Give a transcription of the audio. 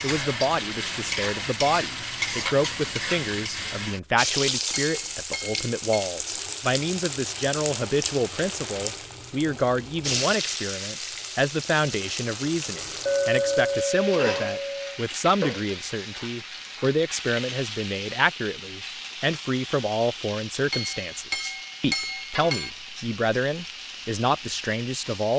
It was the body which despaired of the body. It groped with the fingers of the infatuated spirit at the ultimate walls. By means of this general habitual principle, we regard even one experiment as the foundation of reasoning, and expect a similar event with some degree of certainty where the experiment has been made accurately and free from all foreign circumstances. Speak, tell me, ye brethren, is not the strangest of all